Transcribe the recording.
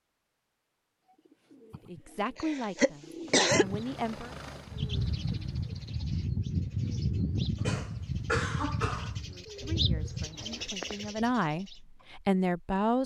Exactly like them. And when the Emperor... 3 years, Brendan, twinkling of an eye, and their boughs